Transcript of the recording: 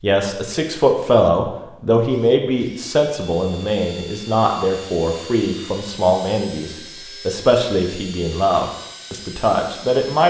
Yes, a 6-foot fellow, though he may be sensible in the main, is not therefore free from small vanities, especially if he be in love, is the touch, that it might